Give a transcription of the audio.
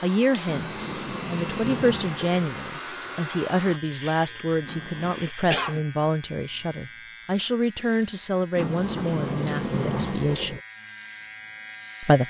A year hence, on the 21st of January, as he uttered these last words, he could not repress an involuntary shudder, I shall return to celebrate once more the Mass of Expiation. By the